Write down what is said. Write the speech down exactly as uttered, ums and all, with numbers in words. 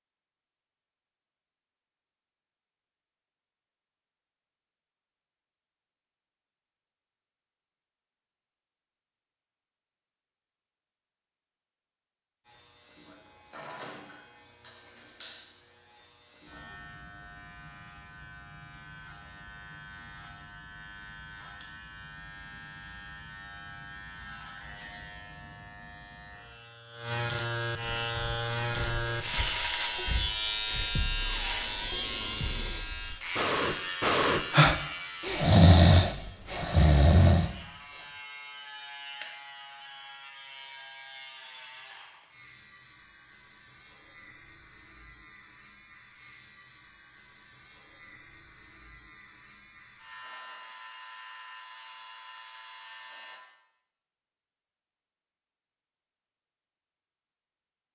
(no speech)